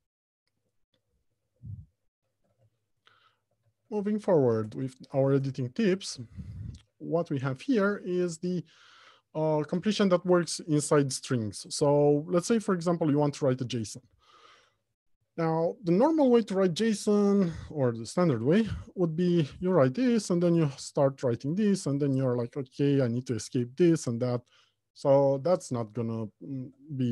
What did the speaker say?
Moving forward with our editing tips, what we have here is the completion that works inside strings. So let's say, for example, you want to write a JSON. Now, the normal way to write JSON, or the standard way, would be you write this, and then you start writing this, and then you're like, okay, I need to escape this and that. So that's not gonna be